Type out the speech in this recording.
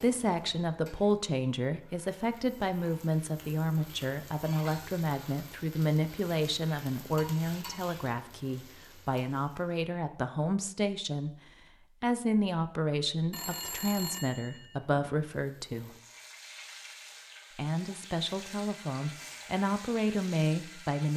This action of the pole changer is affected by movements of the armature of an electromagnet through the manipulation of an ordinary telegraph key by an operator at the home station, as in the operation of the transmitter above referred to. And a special telephone, an operator may, by